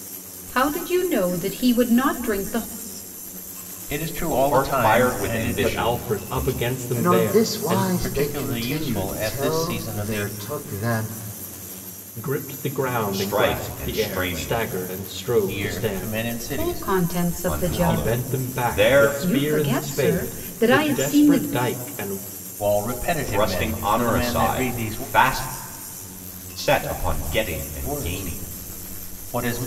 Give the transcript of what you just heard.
How did you know that he would not drink the... It is true all the time. Fired with ambition. Alfred up against them there. This wise particularly useful at this season of the year. Took them. Gripped the ground and grasped the air, staggered and strove to stand. Full contents of the jar. He bent them back with spear and spade, that I had seen the dike and while repetitive thrusting honor aside, fast set upon getting and gaining. What is